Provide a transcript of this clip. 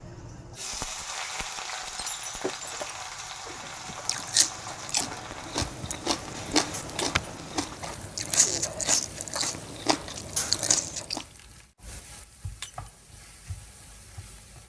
(no speech)